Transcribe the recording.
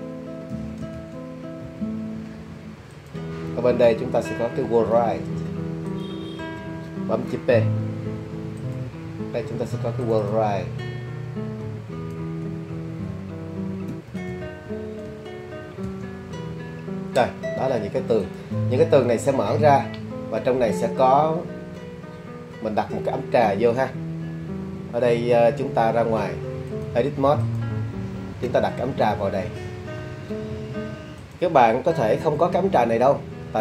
Ở bên đây chúng ta sẽ có cái word write, bấm chữ P. Đây chúng ta sẽ có cái word write. Đây, đó là những cái tường. Những cái tường này sẽ mở ra và trong này sẽ có, mình đặt một cái ấm trà vô ha. Ở đây chúng ta ra ngoài Edit Mode, chúng ta đặt cái ấm trà vào đây. Các bạn có thể không có cái ấm trà này đâu,